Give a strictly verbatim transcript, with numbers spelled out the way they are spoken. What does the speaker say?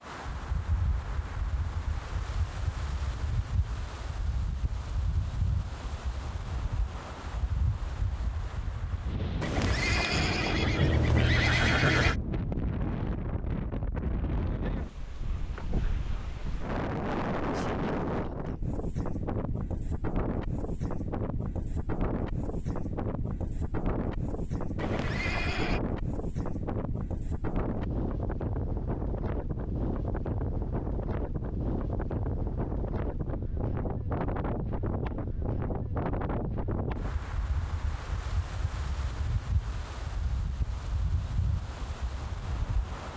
(no speech)